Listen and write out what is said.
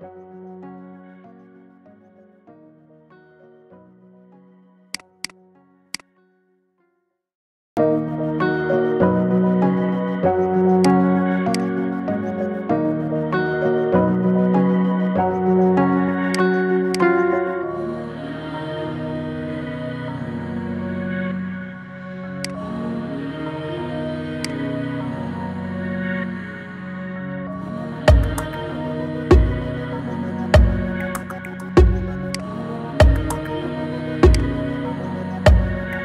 (no speech)